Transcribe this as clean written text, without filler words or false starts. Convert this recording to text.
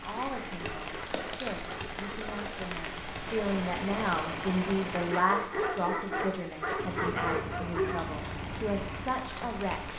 all attention stood looking after her, feeling that now, indeed, the last drop of bitterness had been added to his trouble. To have such a wretch